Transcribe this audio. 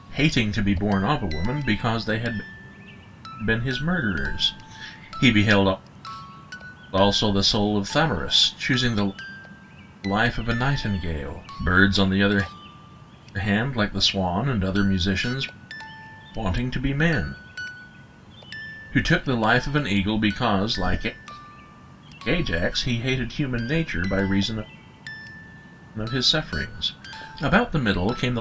hating to be born of a woman because they had been his murderers. He beheld also the soul of Thamyris, choosing the life of a nightingale. Birds, on the other hand, like the swan and other musicians, wanting to be men, who took the life of an eagle because, like Ajax, he hated human nature by reason of his sufferings. About the middle came the